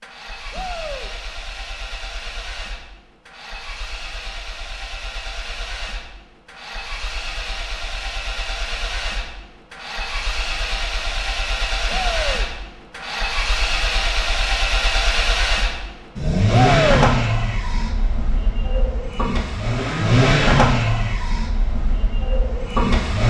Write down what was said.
(no speech)